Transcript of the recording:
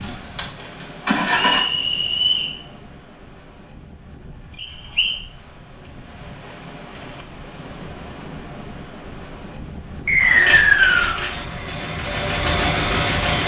(no speech)